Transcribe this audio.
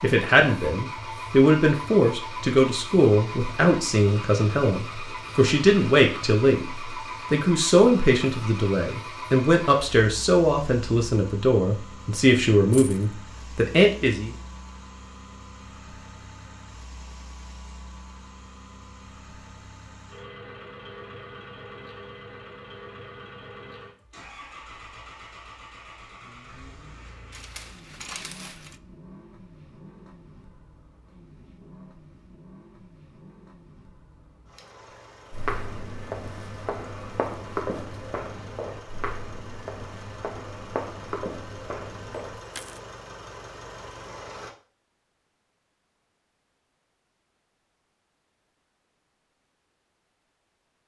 If it hadn't been, it would have been forced to go to school without seeing Cousin Helen, for she didn't wake till late. They grew so impatient of the delay, and went upstairs so often to listen at the door and see if she were moving, that Aunt Izzie